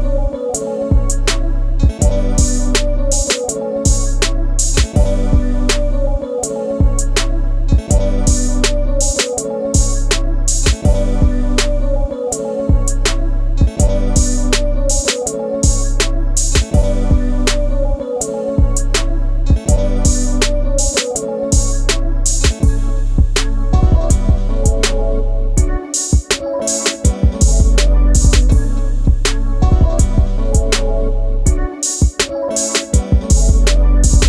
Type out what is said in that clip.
(no speech)